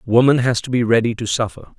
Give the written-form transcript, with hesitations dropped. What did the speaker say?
Woman has to be ready to suffer.